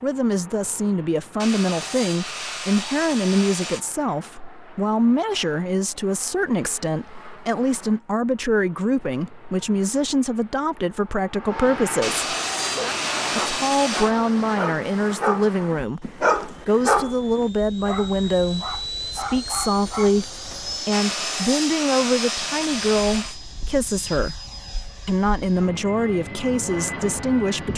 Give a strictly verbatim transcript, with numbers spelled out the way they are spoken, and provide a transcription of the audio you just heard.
Rhythm is thus seen to be a fundamental thing inherent in the music itself, while measure is, to a certain extent, at least an arbitrary grouping which musicians have adopted for practical purposes. A tall brown miner enters the living room, goes to the little bed by the window, speaks softly, and, bending over the tiny girl, kisses her. Cannot in the majority of cases distinguish between